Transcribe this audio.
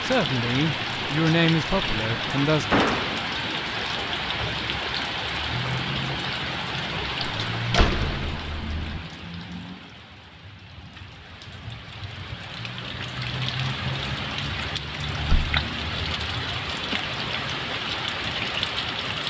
Certainly, your name is popular and does that.